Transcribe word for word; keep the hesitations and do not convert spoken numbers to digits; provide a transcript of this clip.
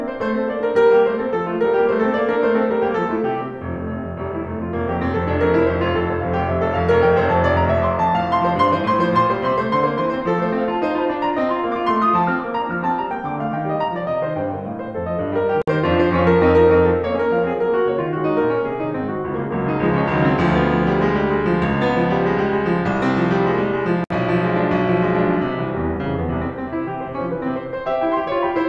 (no speech)